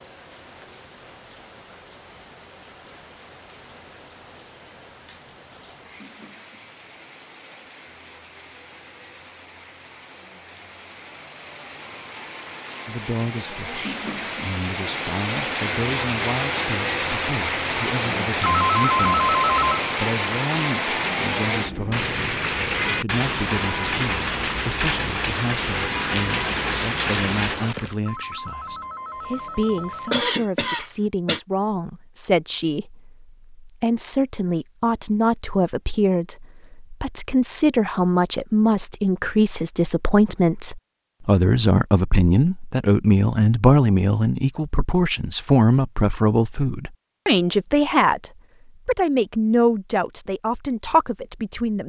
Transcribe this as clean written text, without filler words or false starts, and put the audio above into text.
The dog is fresh, and it is fine. It goes in a wild state to kill whoever ever comes near them. But as long as there is ferocity, it should not be given for food, especially if the household is such that are not actively exercised. His being so sure of succeeding was wrong, said she, and certainly ought not to have appeared. But consider how much it must increase his disappointment. Others are of opinion that oatmeal and barley meal in equal proportions form a preferable food. Strange if they had, but I make no doubt they often talk of it between themselves.